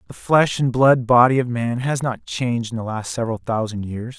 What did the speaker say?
The flesh and blood body of man has not changed in the last several thousand years.